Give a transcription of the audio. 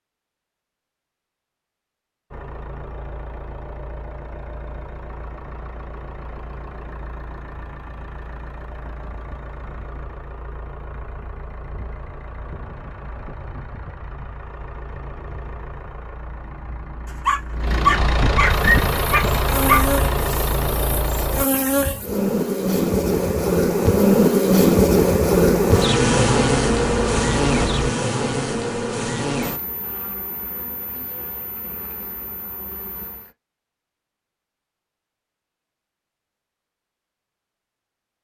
(no speech)